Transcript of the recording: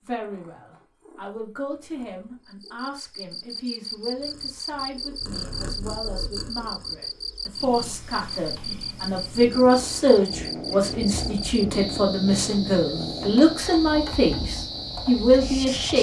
Very well. I will go to him and ask him if he is willing to side with me as well as with Margaret. The force scattered, and a vigorous search was instituted for the missing girl. The looks in my face, he will be ashamed.